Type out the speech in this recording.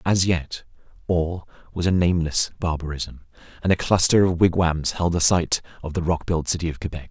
As yet, all was a nameless barbarism, and a cluster of wigwams held the site of the rock-built city of Quebec.